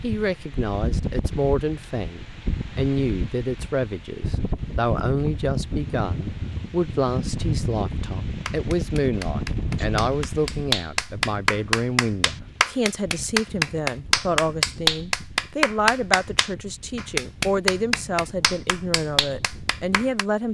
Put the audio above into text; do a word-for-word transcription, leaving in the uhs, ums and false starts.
He recognised its mordant fang and knew that its ravages, though only just begun, would last his lifetime. It was moonlight, and I was looking out of my bedroom window. Keans had deceived him then, thought Augustine. They had lied about the church's teaching, or they themselves had been ignorant of it, and he had led him